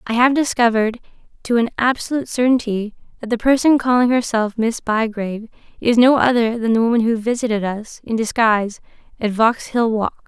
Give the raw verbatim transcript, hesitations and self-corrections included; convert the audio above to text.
I have discovered, to an absolute certainty, that the person calling herself Miss Bygrave is no other than the woman who visited us, in disguise, at Vauxhall Walk.